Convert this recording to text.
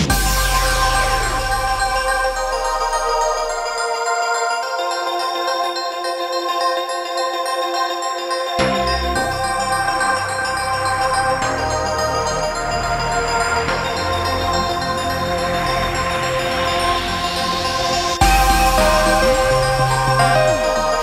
(no speech)